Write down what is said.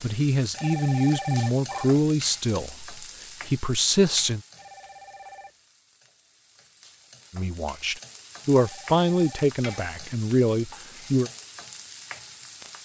but he has even used me more cruelly still. He persists in me watched. You are finally taken aback, and really, you are